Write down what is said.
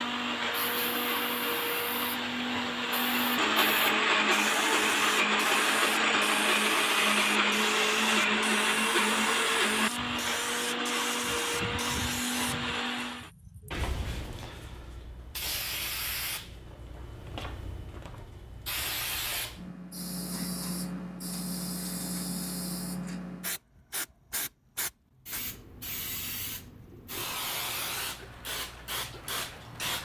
(no speech)